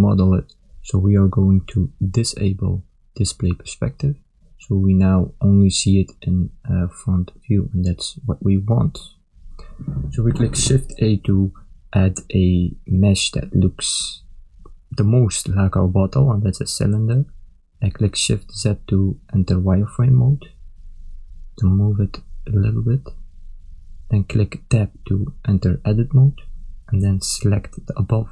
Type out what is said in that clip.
model it. So we are going to disable display perspective. So we now only see it in front view, and that's what we want. So we click Shift A to add a mesh that looks the most like our bottle, and that's a cylinder. I click Shift Z to enter wireframe mode to move it a little bit. Then click Tab to enter edit mode, and then select the above